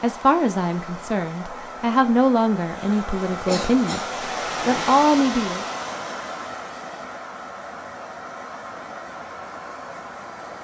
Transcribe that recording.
As far as I am concerned, I have no longer any political opinion. Let all me be.